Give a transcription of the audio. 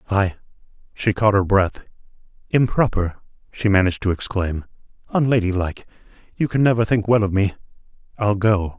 She caught her breath. "Improper," she managed to exclaim. "Unladylike. You can never think well of me. I'll go."